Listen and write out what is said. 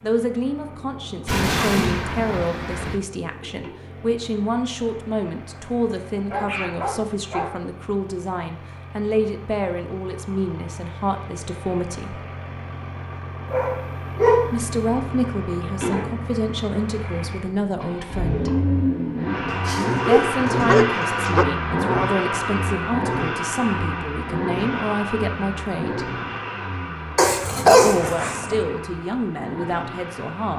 There was a gleam of conscience in the showing terror of this hasty action, which in one short moment tore the thin covering of sophistry from the cruel design, and laid it bare in all its meanness and heartless deformity. Mr. Ralph Nickleby has some confidential intercourse with another old friend. Yes, entirely costs money. It's rather an expensive article to some people we can name, or I forget my trade. Or worse still, to young men without heads or hearts.